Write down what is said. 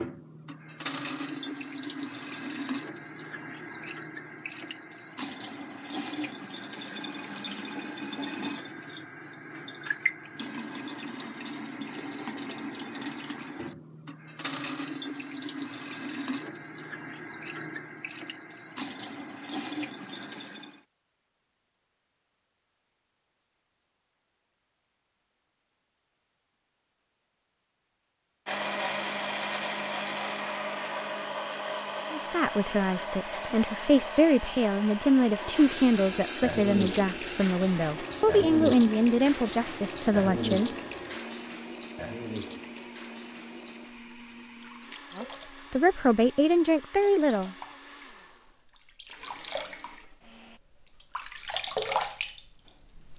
Sat with her eyes fixed, and her face very pale in the dim light of 2 candles that flickered in the draught from the window. Though the Anglo-Indian did ample justice to the luncheon. The reprobate ate and drank very little.